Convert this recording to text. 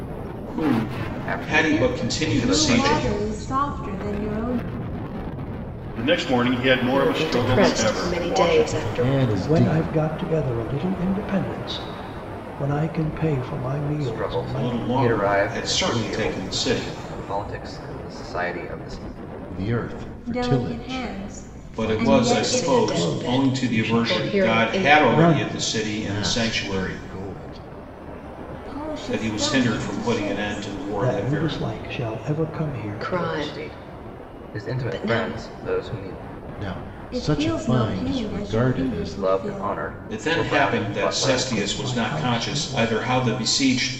Paddy Buck continued the siege. Your mother is softer than your own. The next morning, he had more of a struggle than ever. Many days afterwards. When I've got together a little independence, when I can pay for my meals, he arrived had certainly taken the city. The politics and the society of the earth for tillage. But it was, I suppose, owing to the aversion God had already at the city and the sanctuary, that he was hindered from putting an end to the war that very like shall ever come here. Crime. His intimate friends, those who knew. Now, such a find is regarded as loved and honored. It then happened that Cestius was not conscious either how the besieged